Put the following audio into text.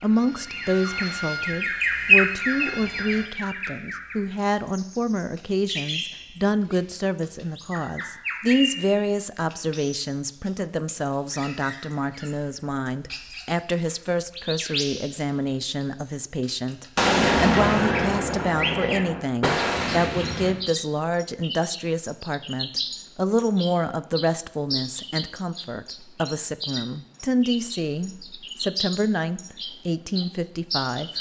Amongst those consulted were 2 or 3 captains who had on former occasions done good service in the cause. These various observations printed themselves on Dr. Martineau's mind after his first cursory examination of his patient, and while he cast about for anything that would give this large, industrious apartment a little more of the restfulness and comfort of a sick room. Washington, D.C., September 9th, 1855.